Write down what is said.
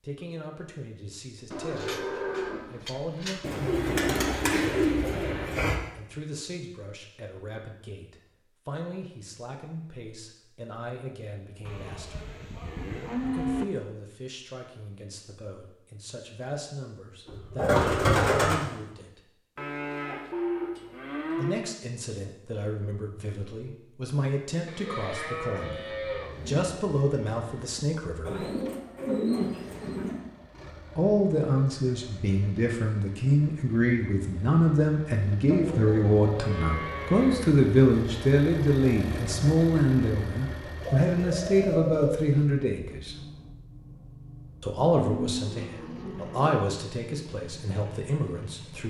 Taking an opportunity to seize his tail, I followed him and through the sagebrush at a rapid gait. Finally, he slackened pace, and I again became master. I could feel the fish striking against the boat in such vast numbers that I moved it. The next incident that I remember vividly was my attempt to cross the Columbia, just below the mouth of the Snake River. All the answers being different, the king agreed with none of them and gave the reward to none. Close to the village there lived a lady, a small landowner, who had an estate of about 300 acres. So Oliver was sent ahead, while I was to take his place and help the immigrants through